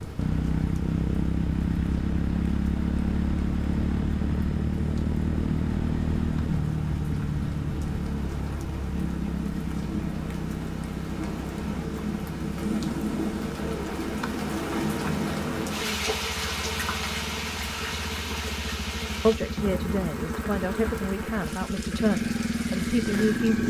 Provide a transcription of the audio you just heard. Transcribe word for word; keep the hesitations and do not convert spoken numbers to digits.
Object here today is to find out everything we can about Mister Turner and the people who accused